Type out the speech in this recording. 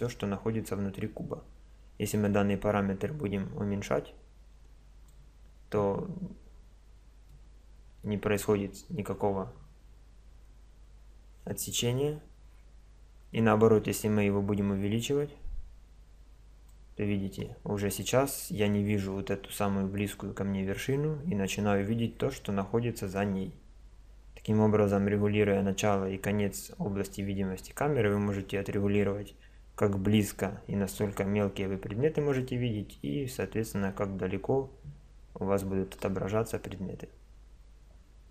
то, что находится внутри куба. Если мы данный параметр будем уменьшать, то не происходит никакого отсечения. И наоборот, если мы его будем увеличивать, то видите, уже сейчас я не вижу вот эту самую близкую ко мне вершину и начинаю видеть то, что находится за ней. Таким образом, регулируя начало и конец области видимости камеры, вы можете отрегулировать, как близко и настолько мелкие вы предметы можете видеть, и, соответственно, как далеко у вас будут отображаться предметы.